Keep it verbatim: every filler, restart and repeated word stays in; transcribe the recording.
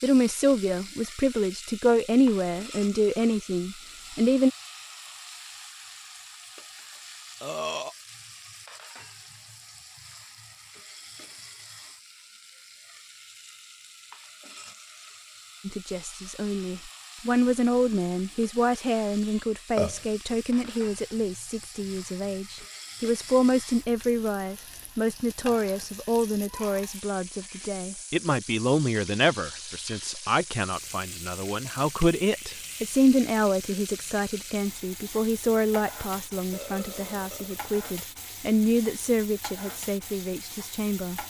Little Miss Sylvia was privileged to go anywhere and do anything, and even... Oh. ...to jesters only. One was an old man, whose white hair and wrinkled face oh. gave token that he was at least sixty years of age. He was foremost in every riot, most notorious of all the notorious bloods of the day. It might be lonelier than ever, for since I cannot find another one, how could it? It seemed an hour to his excited fancy before he saw a light pass along the front of the house he had quitted, and knew that Sir Richard had safely reached his chamber.